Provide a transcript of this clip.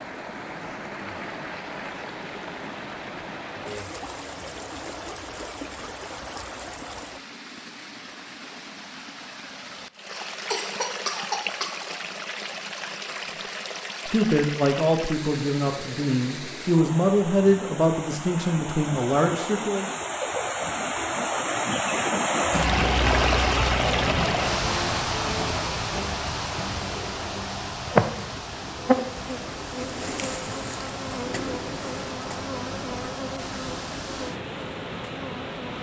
Cupid, like all people given up to dreams, he was muddle-headed about the distinction between a large circle